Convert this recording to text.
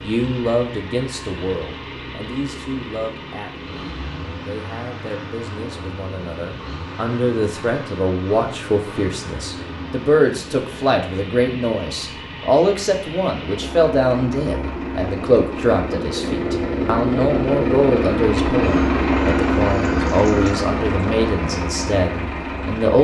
You loved against the world, and these two loved at me. They had their business with one another, under the threat of a watchful fierceness. The birds took flight with a great noise, all except one, which fell down dead, and the cloak dropped at his feet. Found no more gold under his pillow, but the crown was always under the maidens instead, and the